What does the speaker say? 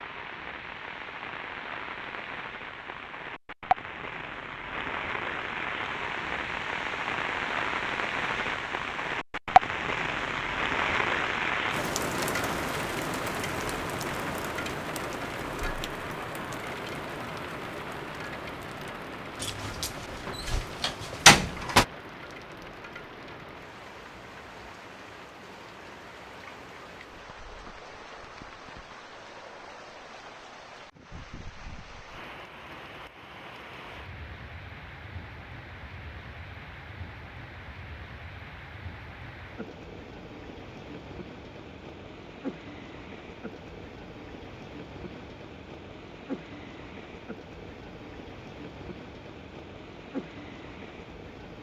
(no speech)